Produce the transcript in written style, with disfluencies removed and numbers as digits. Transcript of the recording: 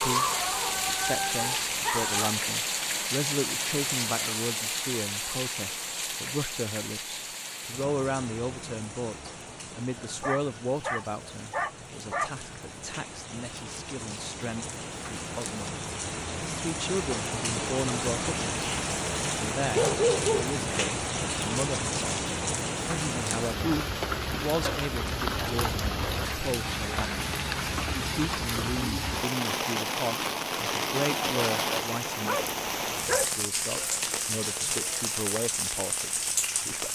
He sat down before the lantern, resolutely choking back the words of fear and protest that rushed to her lips. To row around the overturned boat, amid the swirl of water about her, was a task that taxed Nessie's skill and strength to the utmost. 3 children had been born and brought up in it, and there, Elizabeth, the mother herself, presently, however, was able to get close to the land. He beat and leaned dimly through the pod like a great roar of white and red. He stopped in order to switch people away from politics. He's got